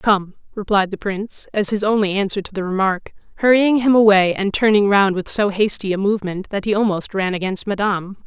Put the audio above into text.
"Come," replied the prince, as his only answer to the remark, hurrying him away and turning round with so hasty a movement that he almost ran against Madame.